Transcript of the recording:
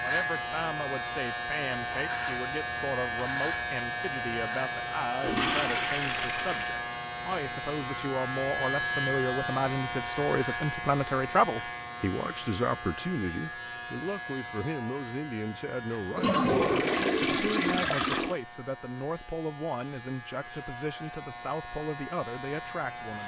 Whenever time I would say pancakes, she would get sort of remote and fidgety about the eye and try to change the subject. I suppose that you are more or less familiar with imaginative stories of interplanetary travel. He watched his opportunity, and luckily for him, those Indians had no rifles. Two magnets are placed so that the north pole of one is in juxtaposition to the south pole of the other. They attract one another.